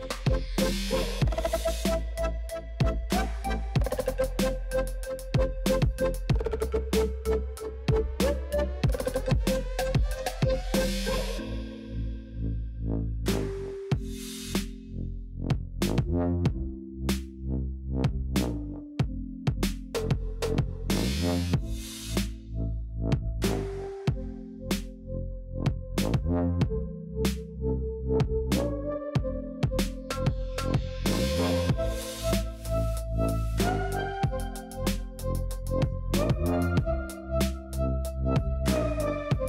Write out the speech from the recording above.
(no speech)